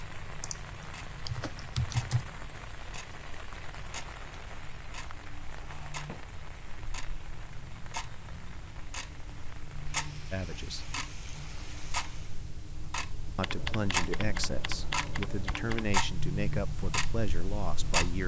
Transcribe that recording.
Savages. Ought to plunge into excess, with a determination to make up for the pleasure lost by years